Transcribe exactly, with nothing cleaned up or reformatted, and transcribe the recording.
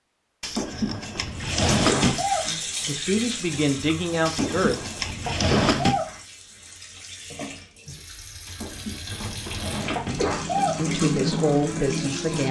The students begin digging out the earth. Into this hole, this is the gap.